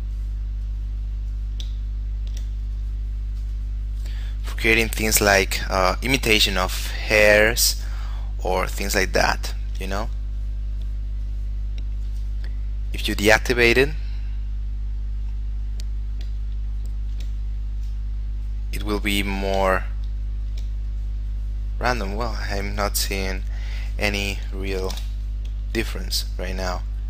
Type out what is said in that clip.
for creating things like imitation of hairs or things like that, you know. If you deactivate it, it will be more random. Well, I'm not seeing any real difference right now.